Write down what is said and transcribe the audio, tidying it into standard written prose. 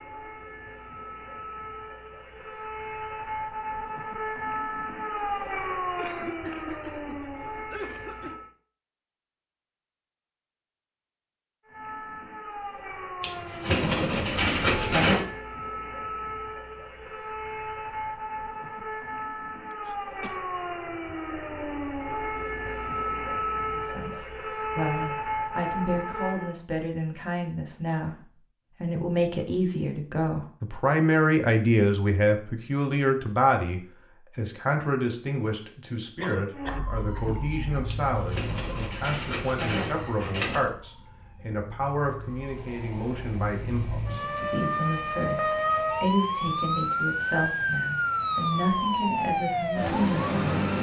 Well, I can bear coldness better than kindness now, and it will make it easier to go. The primary ideas we have peculiar to body, as contradistinguished to spirit, are the cohesion of solid and consequently separable parts, and a power of communicating motion by impulse. To be from the first, it is taken into itself now, and nothing can ever come between it.